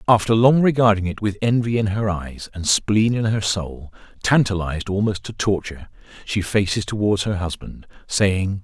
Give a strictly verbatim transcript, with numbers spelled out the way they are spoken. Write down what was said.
After long regarding it with envy in her eyes and spleen in her soul, tantalized almost to torture, she faces towards her husband, saying,